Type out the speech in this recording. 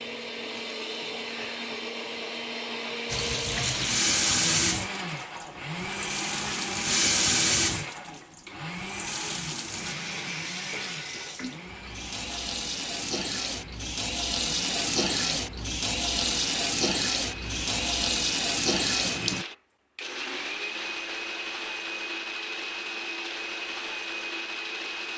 (no speech)